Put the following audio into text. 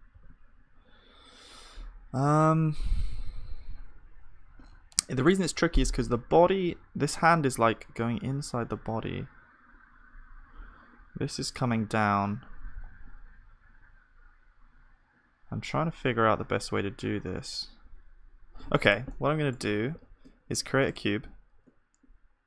The reason it's tricky is because the body, this hand is like going inside the body. This is coming down. I'm trying to figure out the best way to do this. Okay, what I'm going to do is create a cube.